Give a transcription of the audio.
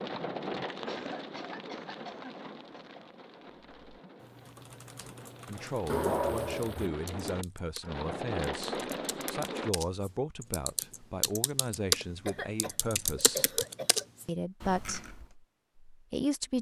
Control what one shall do in his own personal affairs. Such laws are brought about by organizations with a purpose. But it used to be